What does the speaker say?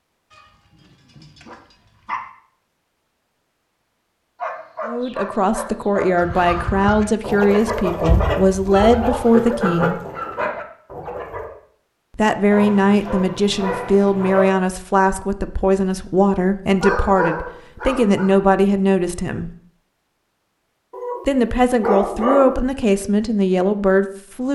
Rode across the courtyard by crowds of curious people, was led before the king. That very night the magician filled Mariana's flask with the poisonous water and departed, thinking that nobody had noticed him. Then the peasant girl threw open the casement and the yellow bird flew